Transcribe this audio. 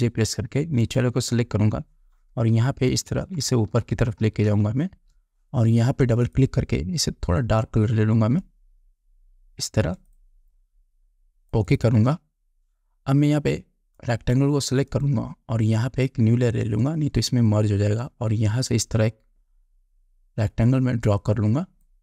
Shift press करके नीचे वाले को सिलेक्ट करूँगा और यहाँ पे इस तरह इसे ऊपर की तरफ लेके जाऊँगा मैं, और यहाँ पे डबल क्लिक करके इसे थोड़ा डार्क कलर ले लूँगा मैं, इस तरह ओके करूँगा। अब मैं यहाँ पे रेक्टेंगल को सिलेक्ट करूँगा और यहाँ पे एक न्यू लेयर ले लूँगा, नहीं तो इसमें मर्ज हो जाएगा, और यहाँ से इस तरह एक रेक्टेंगल में ड्रॉ कर लूँगा